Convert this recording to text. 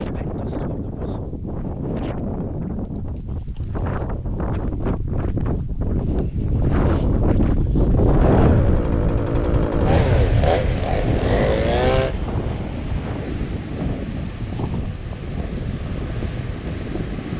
Aspetta, sto guardando questo.